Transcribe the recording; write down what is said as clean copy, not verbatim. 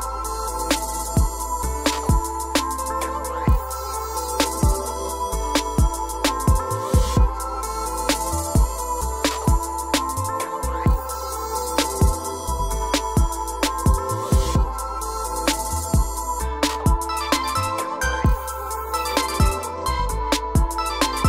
(no speech)